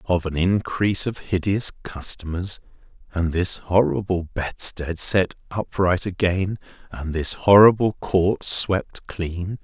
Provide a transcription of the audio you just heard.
of an increase of hideous customers, and this horrible bedstead set upright again, and this horrible court swept clean,